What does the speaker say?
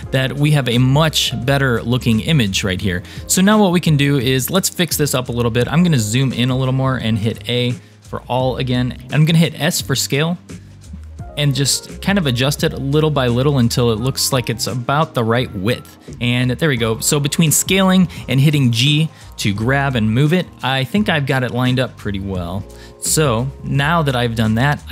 that we have a much better looking image right here. So now what we can do is let's fix this up a little bit. I'm gonna zoom in a little more and hit A for all again. I'm gonna hit S for scale and just kind of adjust it little by little until it looks like it's about the right width. And there we go. So between scaling and hitting G to grab and move it, I think I've got it lined up pretty well. So now that I've done that,